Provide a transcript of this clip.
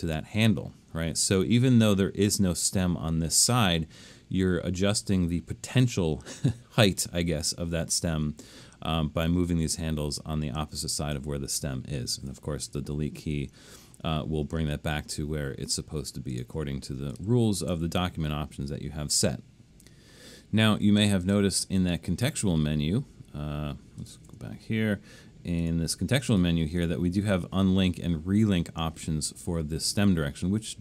to that handle, right? So even though there is no stem on this side, you're adjusting the potential height, I guess, of that stem by moving these handles on the opposite side of where the stem is. And of course, the delete key will bring that back to where it's supposed to be according to the rules of the document options that you have set. Now, you may have noticed in that contextual menu, let's go back here, in this contextual menu here that we do have unlink and relink options for this stem direction, which